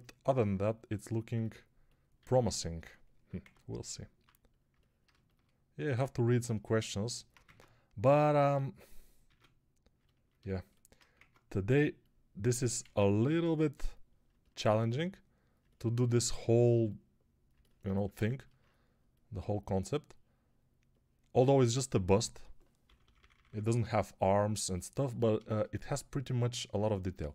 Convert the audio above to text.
other than that, it's looking promising. We'll see. Yeah, I have to read some questions. But, yeah. Today, this is a little bit challenging to do this whole, you know, thing. The whole concept. Although it's just a bust. It doesn't have arms and stuff, but it has pretty much a lot of detail.